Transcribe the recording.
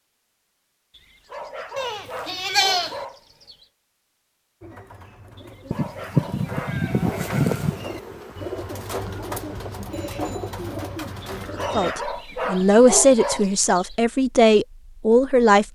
And Lois said it to herself every day all her life